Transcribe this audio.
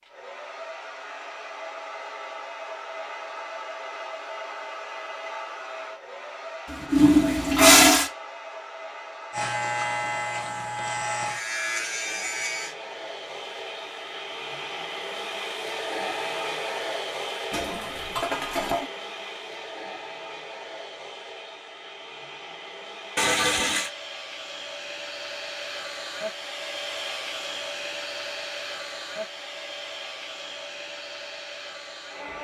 (no speech)